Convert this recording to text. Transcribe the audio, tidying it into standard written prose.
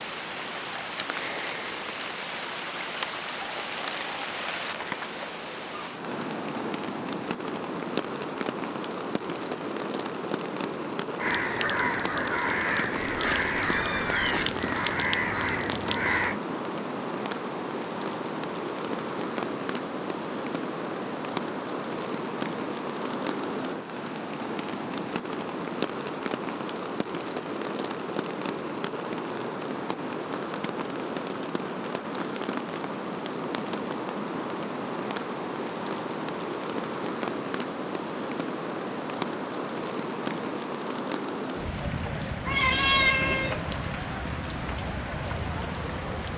(no speech)